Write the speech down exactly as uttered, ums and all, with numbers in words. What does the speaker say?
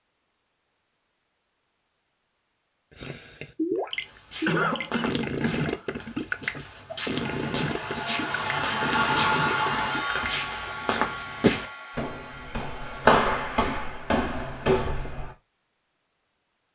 (no speech)